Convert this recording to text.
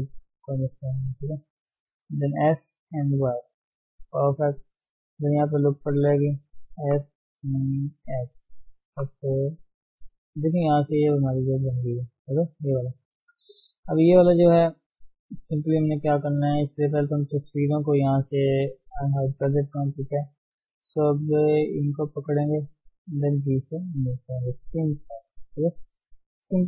ठीक है, then S and Y, perfect. फिर यहाँ पे लूप पड़ जाएगी एफ एच। ओके, देखिए यहाँ से ये हमारी जो बन गई है, ये वाला। अब ये वाला जो है सिंपली हमने क्या करना है, इससे पहले तो हम तस्वीरों को यहाँ से हाइड कर देते हैं, ठीक है। सो अब इनको पकड़ेंगे, देन बी से सिंपल, ठीक है।